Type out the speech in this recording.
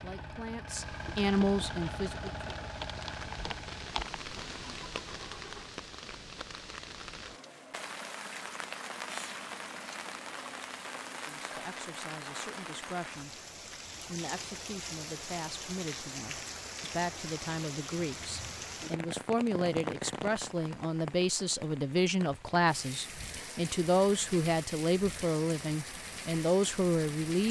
like plants, animals, and physical tools. To exercise a certain discretion in the execution of the task committed to them, back to the time of the Greeks, and was formulated expressly on the basis of a division of classes into those who had to labor for a living and those who were relieved